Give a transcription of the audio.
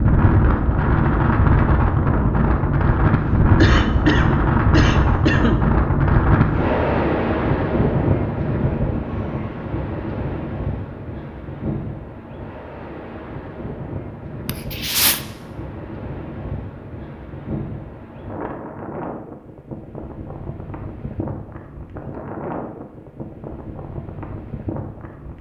(no speech)